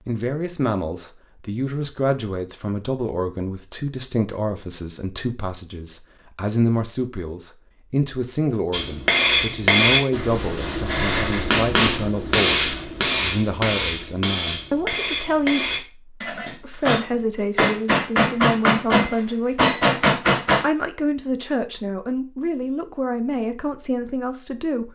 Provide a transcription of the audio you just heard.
In various mammals, the uterus graduates from a double organ with 2 distinct orifices and 2 passages, as in the marsupials, into a single organ, which is in no way double except in having a slight internal fold, as in the higher apes and man. I wanted to tell you... Fred hesitated an instant and then went on plungingly. I might go into the church now, and really, look where I may, I can't see anything else to do.